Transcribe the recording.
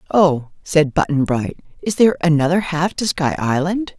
"Oh," said Button-Bright, "is there another half to Sky Island?"